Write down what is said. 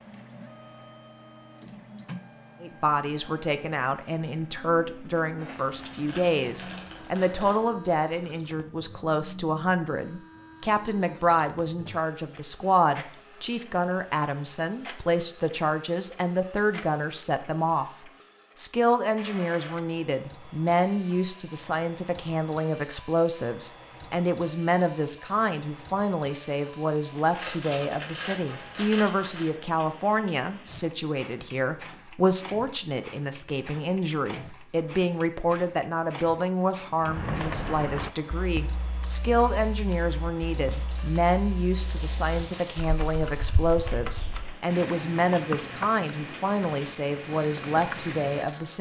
8 bodies were taken out and interred during the first few days, and the total of dead and injured was close to 100. Captain McBride was in charge of the squad. Chief Gunner Adamson placed the charges, and the 3rd gunner set them off. Skilled engineers were needed, men used to the scientific handling of explosives, and it was men of this kind who finally saved what is left today of the city. The University of California, situated here, was fortunate in escaping injury, it being reported that not a building was harmed in the slightest degree. Skilled engineers were needed, men used to the scientific handling of explosives, and it was men of this kind who finally saved what is left today of the city.